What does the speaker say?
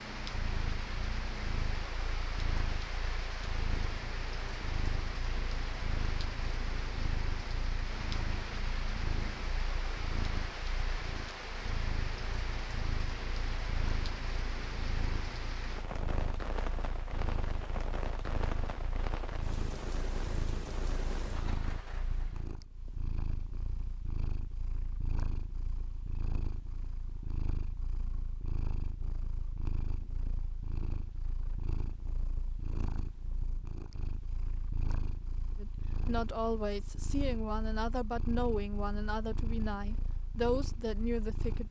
Not always seeing one another, but knowing one another to be nigh. Those that knew the thicket